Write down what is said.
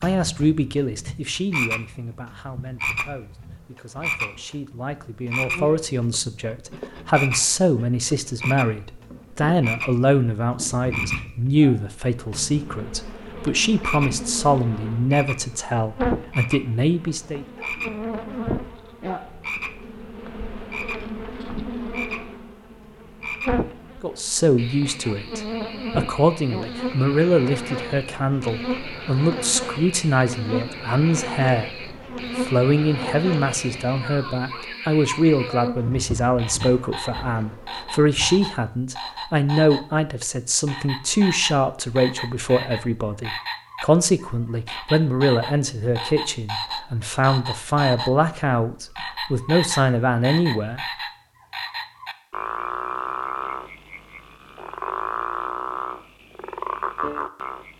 I asked Ruby Gillist if she knew anything about how men proposed, because I thought she'd likely be an authority on the subject, having so many sisters married. Diana, alone of outsiders, knew the fatal secret, but she promised solemnly never to tell, and it may be stated. Got so used to it. Accordingly, Marilla lifted her candle and looked scrutinizingly at Anne's hair, flowing in heavy masses down her back. I was real glad when Mrs. Allen spoke up for Anne, for if she hadn't, I know I'd have said something too sharp to Rachel before everybody. Consequently, when Marilla entered her kitchen and found the fire black out, with no sign of Anne anywhere,